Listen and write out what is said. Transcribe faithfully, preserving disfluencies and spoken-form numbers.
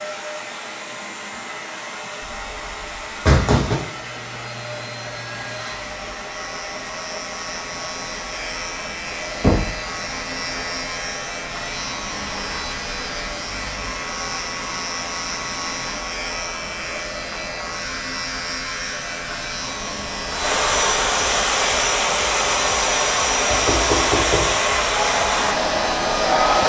(no speech)